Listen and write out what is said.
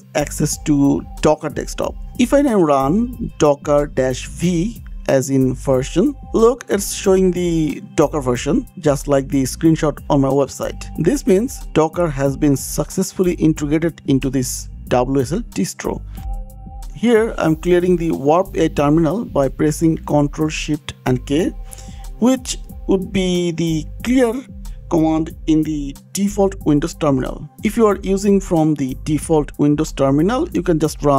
access to Docker desktop. If I now run docker-v as in version, look, it's showing the Docker version just like the screenshot on my website. This means Docker has been successfully integrated into this WSL distro. Here I'm clearing the Warp AI terminal by pressing Ctrl Shift and K, which would be the clear command in the default Windows terminal. If you are using from the default Windows terminal, you can just run